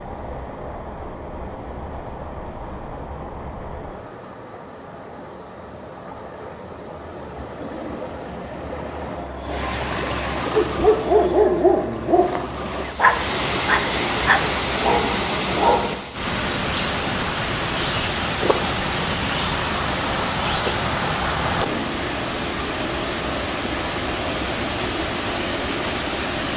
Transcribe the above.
(no speech)